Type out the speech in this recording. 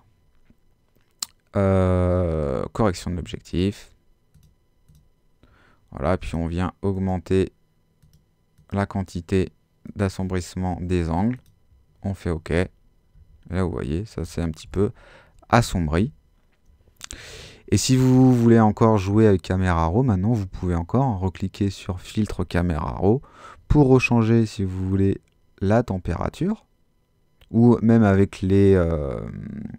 Correction de l'objectif. Voilà, puis on vient augmenter la quantité d'assombrissement des angles. On fait OK. Et là, vous voyez, ça c'est un petit peu assombri. Et si vous voulez encore jouer avec Camera Raw, maintenant vous pouvez encore recliquer sur Filtre Camera Raw pour rechanger, si vous voulez, la température. Ou même avec les